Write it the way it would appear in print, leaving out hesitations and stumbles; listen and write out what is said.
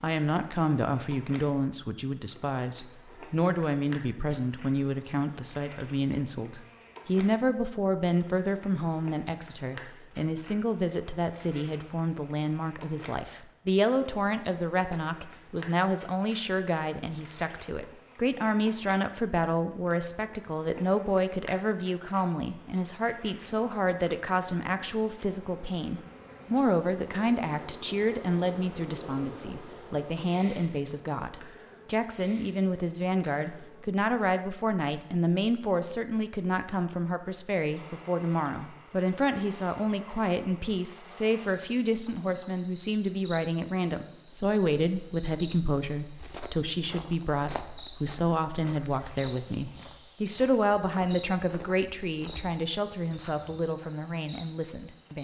I am not come to offer you condolence which you would despise, nor do I mean to be present when you would account the sight of me an insult. He had never before been further from home than Exeter, and his single visit to that city had formed the landmark of his life. The yellow torrent of the Rappahannock was now his only sure guide, and he stuck to it. Great armies drawn up for battle were a spectacle that no boy could ever view calmly, and his heart beat so hard that it caused him actual physical pain. Moreover, the kind act cheered and led me through despondency, like the hand and face of God. Jackson, even with his vanguard, could not arrive before night, and the main force certainly could not come from Harper's Ferry before the morrow. But in front he saw only quiet and peace, save for a few distant horsemen who seemed to be riding at random. So I waited, with heavy composure, till she should be brought, who so often had walked there with me. He stood a while behind the trunk of a great tree, trying to shelter himself a little from the rain, and listened.